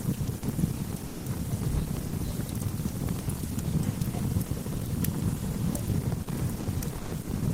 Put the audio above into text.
(no speech)